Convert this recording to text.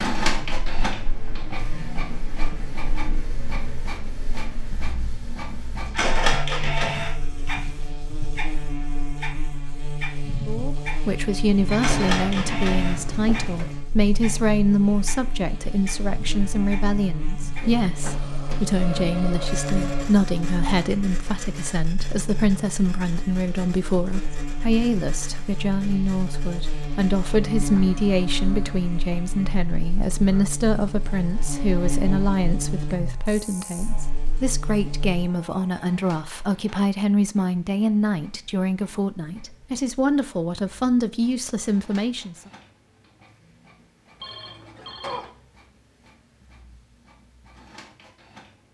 which was universally known to be in his title, made his reign the more subject to insurrections and rebellions. "Yes," returned Jane maliciously, nodding her head in emphatic assent as the Princess and Brandon rode on before her. Hyalus took a journey northward, and offered his mediation between James and Henry as minister of a prince who was in alliance with both potentates. This great game of honour and ruff occupied Henry's mind day and night during a fortnight. It is wonderful what a fund of useless information.